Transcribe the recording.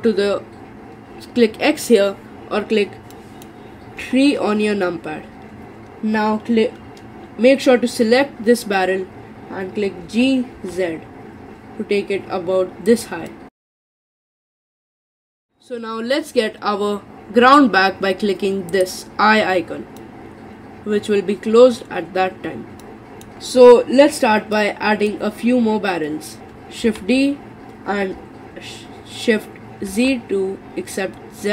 click X here or click 3 on your numpad. Now make sure to select this barrel and click GZ to take it about this high. So now let's get our ground back by clicking this eye icon, which will be closed at that time. So let's start by adding a few more barrels. Shift D and Shift Z to accept Z.